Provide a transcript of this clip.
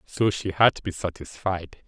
so she had to be satisfied.